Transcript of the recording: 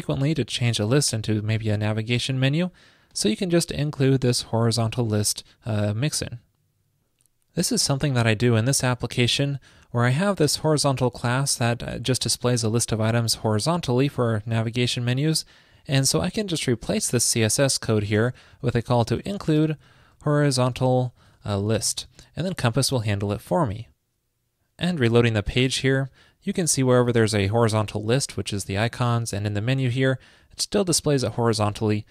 frequently to change a list into maybe a navigation menu, so you can just include this horizontal list mixin. This is something that I do in this application where I have this horizontal class that just displays a list of items horizontally for navigation menus, and so I can just replace this CSS code here with a call to include horizontal list, and then Compass will handle it for me. And reloading the page here, you can see wherever there's a horizontal list, which is the icons, and in the menu here, it still displays it horizontally,